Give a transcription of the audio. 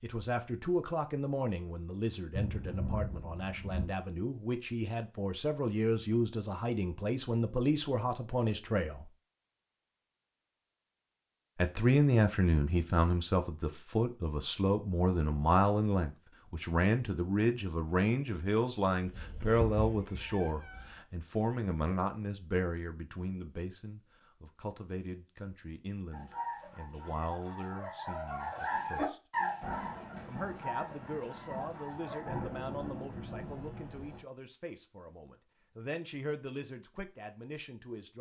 It was after 2 o'clock in the morning when the lizard entered an apartment on Ashland Avenue, which he had for several years used as a hiding place when the police were hot upon his trail. At 3 in the afternoon, he found himself at the foot of a slope more than a mile in length, which ran to the ridge of a range of hills lying parallel with the shore and forming a monotonous barrier between the basin of cultivated country inland and the wilder scene of the coast. From her cab, the girl saw the lizard and the man on the motorcycle look into each other's face for a moment. Then she heard the lizard's quick admonition to his driver.